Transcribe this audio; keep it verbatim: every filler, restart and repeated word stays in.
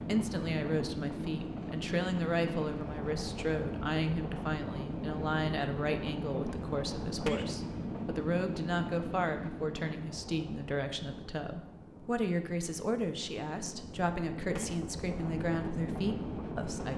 Instantly I rose to my feet, and trailing the rifle over my wrist strode, eyeing him defiantly, in a line at a right angle with the course of his horse. But the rogue did not go far before turning his steed in the direction of the tub. "What are your grace's orders?" she asked, dropping a curtsy and scraping the ground with her feet. I